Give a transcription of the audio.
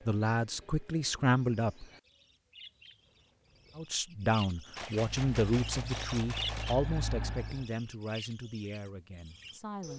The lads quickly scrambled up, crouched down, watching the roots of the tree, almost expecting them to rise into the air again. Silence.